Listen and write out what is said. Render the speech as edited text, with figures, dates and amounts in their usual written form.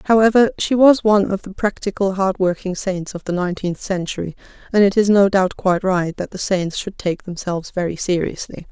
However, she was one of the practical, hard-working saints of the 19th century, and it is no doubt quite right that the saints should take themselves very seriously.